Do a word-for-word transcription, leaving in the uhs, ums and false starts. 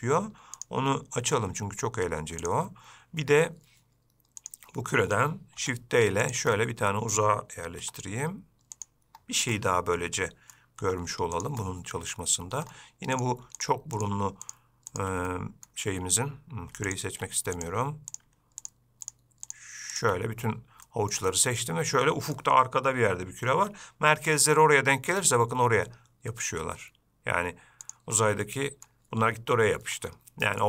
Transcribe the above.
yapıyor. Onu açalım çünkü çok eğlenceli o. Bir de bu küreden Shift D ile şöyle bir tane uzağa yerleştireyim. Bir şey daha böylece görmüş olalım bunun çalışmasında. Yine bu çok burunlu e, şeyimizin, küreyi seçmek istemiyorum. Şöyle bütün havuçları seçtim ve şöyle ufukta arkada bir yerde bir küre var. Merkezleri oraya denk gelirse bakın oraya yapışıyorlar. Yani uzaydaki bunlar gitti oraya yapıştı. Yani